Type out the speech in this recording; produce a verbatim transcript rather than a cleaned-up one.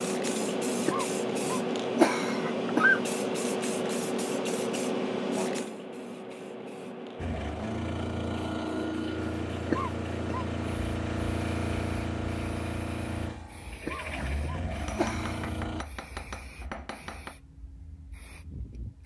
(no speech)